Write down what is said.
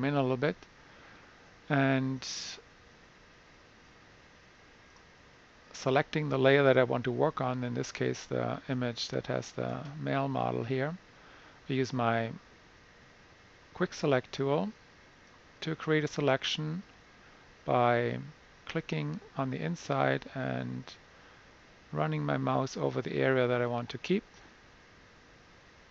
in a little bit, and selecting the layer that I want to work on, in this case the image that has the male model here. I use my quick select tool to create a selection by clicking on the inside and running my mouse over the area that I want to keep.